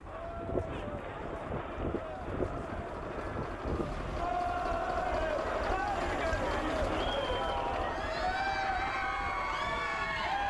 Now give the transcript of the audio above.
(no speech)